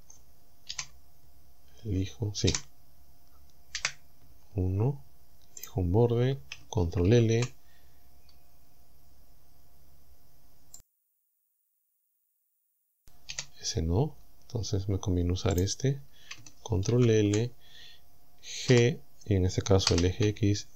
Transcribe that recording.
elijo, sí, 1, elijo un borde, control L, ese no, entonces me conviene usar este, control L, G, y en este caso el eje X,